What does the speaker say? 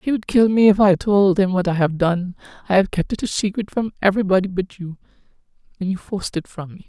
He would kill me if I told him what I have done. I have kept it a secret from everybody but you, and you forced it from me.